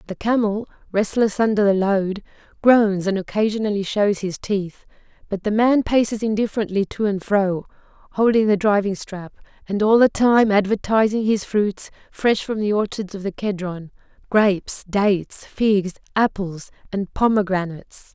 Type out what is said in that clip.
The camel, restless under the load, groans and occasionally shows his teeth, but the man paces indifferently to and fro, holding the driving strap, and all the time advertising his fruits fresh from the orchards of the Kedron: grapes, dates, figs, apples, and pomegranates.